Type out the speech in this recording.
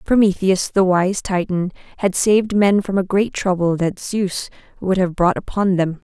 Prometheus, the wise Titan, had saved men from a great trouble that Zeus would have brought upon them.